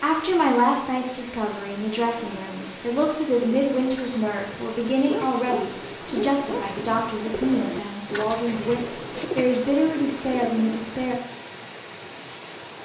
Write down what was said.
After my last night's discovery in the dressing room, it looks as if Midwinter's nerves were beginning already to justify the doctor's opinion of him as Waldron's wit. There is bitterer despair than the despair